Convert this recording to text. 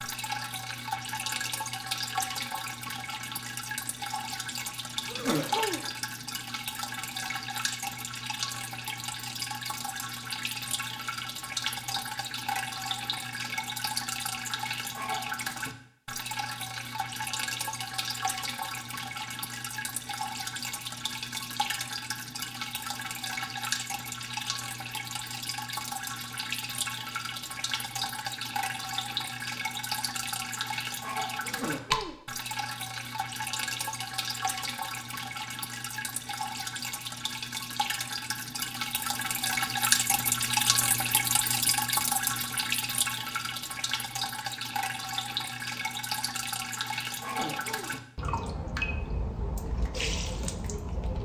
(no speech)